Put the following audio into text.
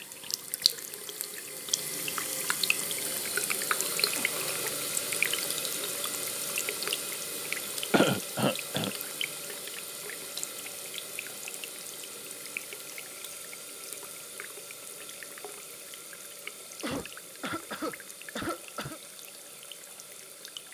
(no speech)